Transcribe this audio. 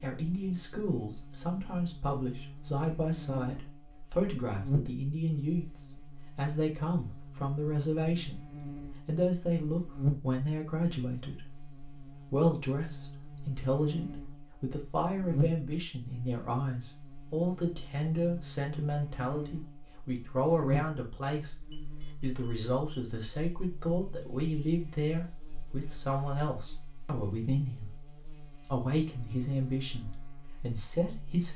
Our Indian schools sometimes publish side-by-side photographs of the Indian youths as they come from the reservation and as they look when they are graduated, well-dressed, intelligent, with the fire of ambition in their eyes, all the tender sentimentality we throw around a place is the result of the sacred thought that we lived there with someone else. Power within him, awaken his ambition, and set his